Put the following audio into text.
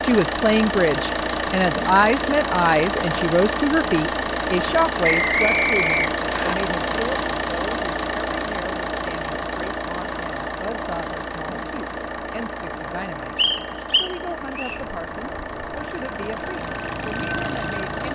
She was playing bridge, and as eyes met eyes and she rose to her feet, a shockwave swept through him and made him feel as though his hair was standing straight on end. Buzzsaws are small too, and sticks of dynamite. So we go hunt up the parson, or should it be a priest? The reason that made